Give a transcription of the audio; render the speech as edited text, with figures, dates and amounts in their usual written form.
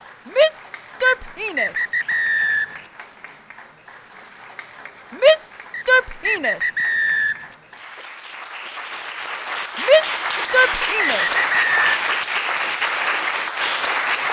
Mr. Penis! Mr. Penis! Mr. Penis!